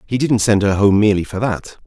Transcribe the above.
He didn't send her home merely for that.